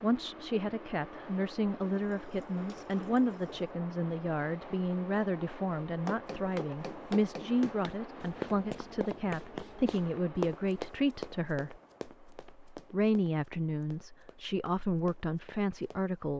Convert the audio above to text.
Once she had a cat nursing a litter of kittens, and one of the chickens in the yard being rather deformed and not thriving, Miss G brought it and flung it to the cat, thinking it would be a great treat to her. Rainy afternoons she often worked on fancy articles